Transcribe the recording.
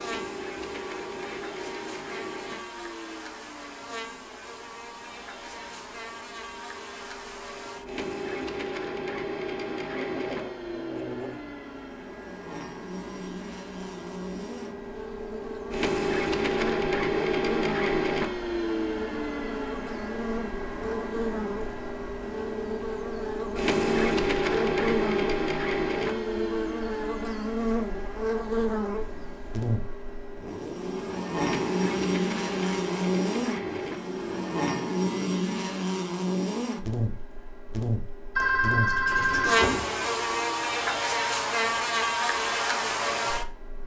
(no speech)